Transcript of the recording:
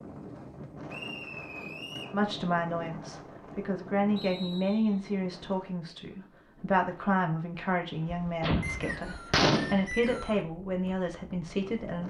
much to my annoyance, because Granny gave me many and serious talkings to about the crime of encouraging young men to scatter, and appeared at table when the others had been seated and